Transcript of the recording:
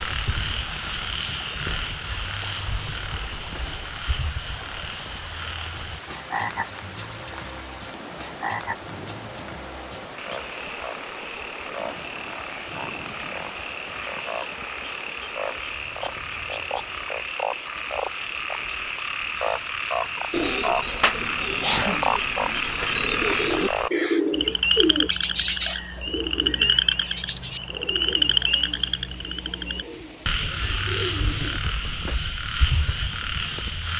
(no speech)